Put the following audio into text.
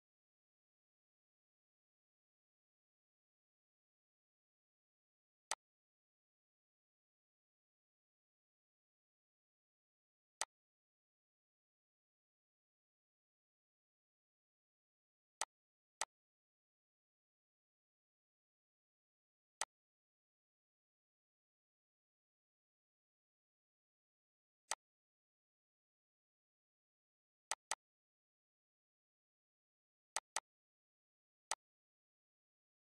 (no speech)